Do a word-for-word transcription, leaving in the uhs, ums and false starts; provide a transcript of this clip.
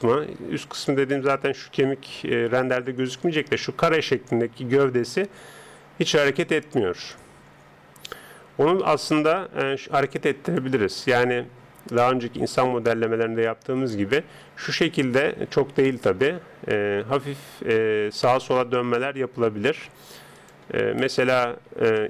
kısmı, üst kısmı dediğim zaten şu kemik e, renderde gözükmeyecek de şu kare şeklindeki gövdesi hiç hareket etmiyor. Onu aslında e, hareket ettirebiliriz. Yani daha önceki insan modellemelerinde yaptığımız gibi şu şekilde, çok değil tabi, e, hafif e, sağa sola dönmeler yapılabilir. E, mesela e,